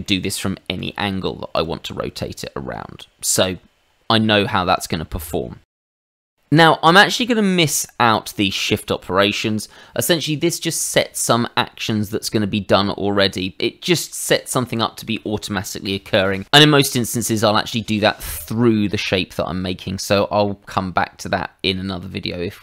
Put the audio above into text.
do this from any angle that I want to rotate it around. So I know how that's going to perform. Now, I'm actually going to miss out the shift operations. Essentially, this just sets some actions that's going to be done already. It just sets something up to be automatically occurring. And in most instances, I'll actually do that through the shape that I'm making. So I'll come back to that in another video if